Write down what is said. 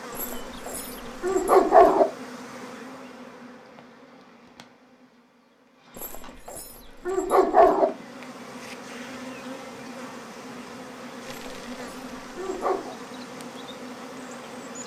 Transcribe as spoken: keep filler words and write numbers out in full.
(no speech)